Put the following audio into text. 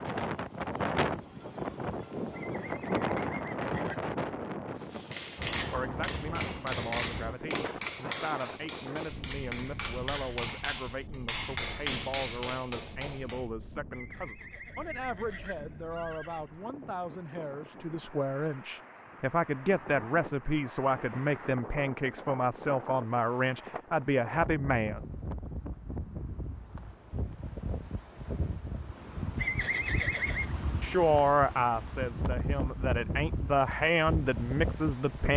Were exactly matched by the laws of gravity. Inside of 8 minutes, me and Miss Willella was aggravating the cocaine balls around as amiable as second cousins. On an average head, there are about 1,000 hairs to the square inch. If I could get that recipe so I could make them pancakes for myself on my ranch, I'd be a happy man. Sure, I says to him that it ain't the hand that mixes the pancakes.